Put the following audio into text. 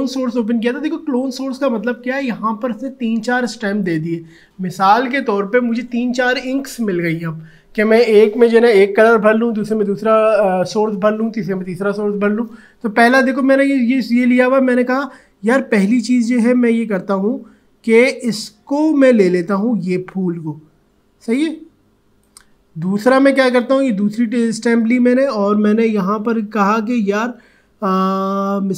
Source open किया था। देखो क्लोन सोर्स का मतलब क्या है, यहाँ पर से 3-4 स्टेम दे दिए। मिसाल के तौर पे मुझे 3-4 इंक्स मिल गई अब कि मैं एक में जो है ना एक कलर भर लूँ, दूसरे में दूसरा सोर्स भर लूँ, तीसरे में तीसरा सोर्स भर लूँ। तो पहला देखो मैंने ये लिया हुआ, मैंने कहा यार पहली चीज़ जो है मैं ये करता हूँ कि इसको मैं ले लेता हूँ ये फूल को, सही है। दूसरा मैं क्या करता हूँ, ये दूसरी स्टेम ली मैंने और मैंने यहाँ पर कहा कि यार